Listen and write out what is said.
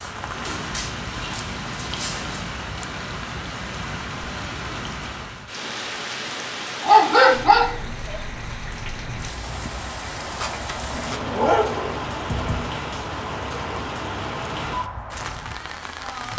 (no speech)